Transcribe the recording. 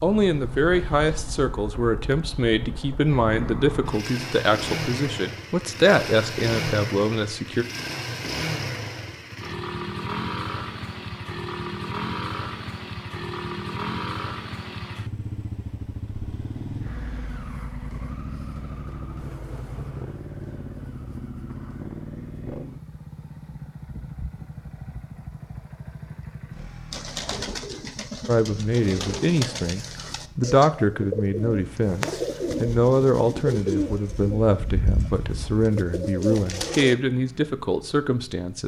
Only in the very highest circles were attempts made to keep in mind the difficulties of the actual position. "What's that?" asked Anna Pavlovna securely. Tribe of natives with any strength, the doctor could have made no defense, and no other alternative would have been left to him but to surrender and be ruined. Caved in these difficult circumstances.